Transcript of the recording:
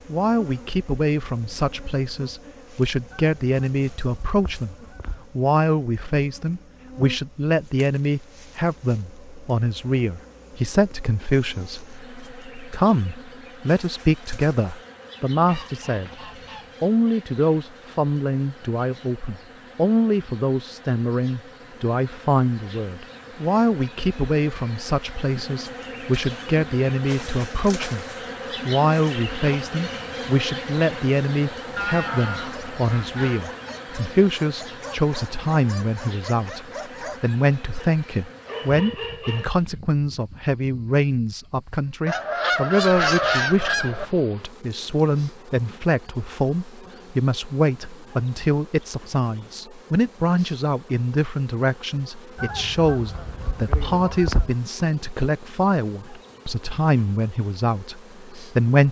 While we keep away from such places, we should get the enemy to approach them. While we face them, we should let the enemy have them on his rear. He said to Confucius, "Come, let us speak together." The master said, "Only to those fumbling do I open. Only for those stammering do I find the word." While we keep away from such places, we should get the enemy to approach them. While we face them, we should let the enemy have them on his rear. Confucius chose a time when he was out, and went to thank him. When, in consequence of heavy rains up country, a river which you wish to ford is swollen and flecked with foam, you must wait until it subsides. When it branches out in different directions, it shows that parties have been sent to collect firewood. It was a time when he was out, and went